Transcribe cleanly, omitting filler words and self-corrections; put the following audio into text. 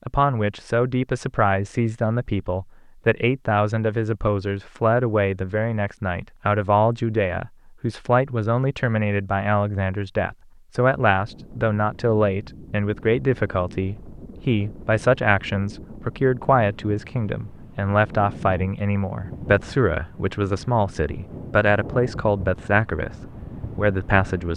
Upon which so deep a surprise seized on the people, that 8,000 of his opposers fled away the very next night out of all Judea, whose flight was only terminated by Alexander's death. So at last, though not till late, and with great difficulty, he, by such actions, procured quiet to his kingdom, and left off fighting any more. Bethsura, which was a small city, but at a place called Bethzacharus, where the passage was